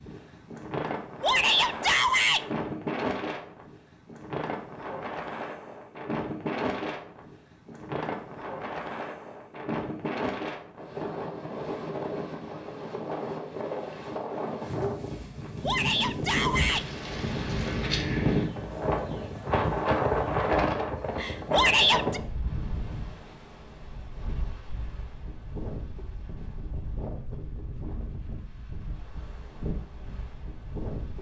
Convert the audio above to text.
What are you doing? What are you doing? What are you doing?